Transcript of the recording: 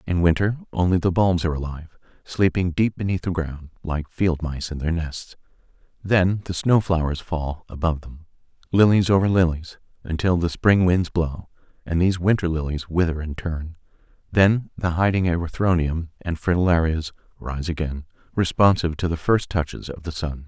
In winter, only the bulbs are alive, sleeping deep beneath the ground like field mice in their nests. Then the snowflowers fall above them, lilies over lilies, until the spring winds blow, and these winter lilies wither in turn. Then the hiding erythronium and fritillarias rise again, responsive to the first touches of the sun.